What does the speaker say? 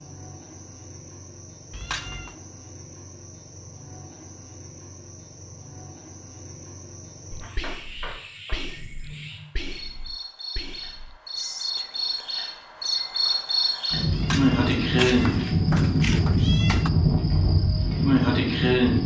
Ich will die Grillen.